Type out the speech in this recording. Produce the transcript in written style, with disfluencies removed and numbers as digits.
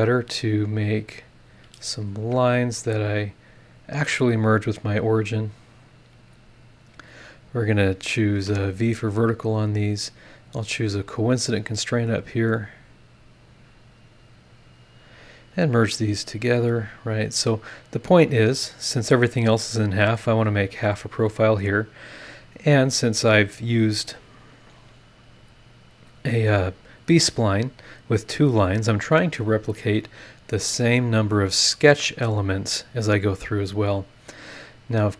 better to make some lines that I actually merge with my origin. We're going to choose a V for vertical on these. I'll choose a coincident constraint up here and merge these together, right? So the point is, since everything else is in half, I want to make half a profile here. And since I've used a B-spline with 2 lines, I'm trying to replicate the same number of sketch elements as I go through as well. Now, of